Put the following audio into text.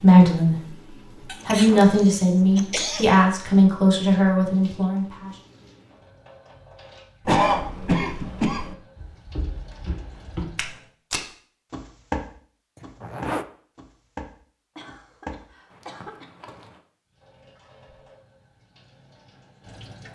Magdalene, have you nothing to say to me? He asked, coming closer to her with an imploring passion.